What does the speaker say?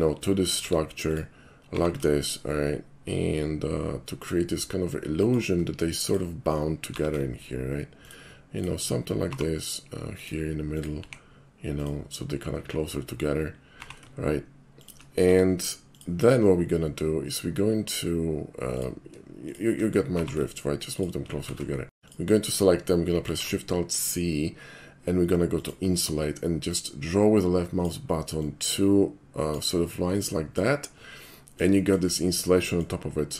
to this structure like this, all right? And to create this kind of illusion that they sort of bound together in here, right? You know, something like this here in the middle, you know, so they're kind of closer together, right? And then what we're gonna do is we're going to, you get my drift, right? Just move them closer together. We're going to select them, we're gonna press Shift-Alt-C, and we're gonna go to Insulate and just draw with the left mouse button two sort of lines like that. And you got this insulation on top of it.